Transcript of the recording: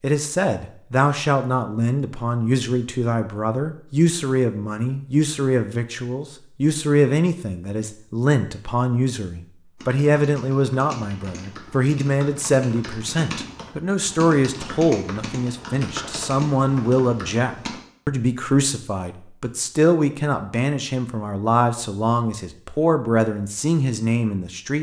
It is said, Thou shalt not lend upon usury to thy brother, usury of money, usury of victuals, usury of anything that is lent upon usury. But he evidently was not my brother, for he demanded 70%. But no story is told, nothing is finished. Someone will object, or to be crucified. But still we cannot banish him from our lives so long as his poor brethren sing his name in the street